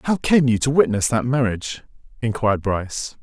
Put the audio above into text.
"How came you to witness that marriage?" inquired Bryce.